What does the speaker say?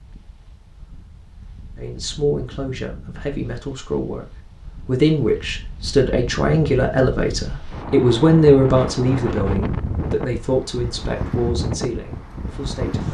a small enclosure of heavy metal scrollwork, within which stood a triangular elevator. It was when they were about to leave the building that they thought to inspect walls and ceiling before stating